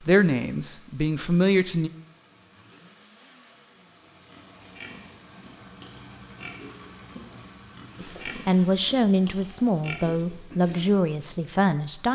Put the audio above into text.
their names being familiar to me. And was shown into a small, though luxuriously furnished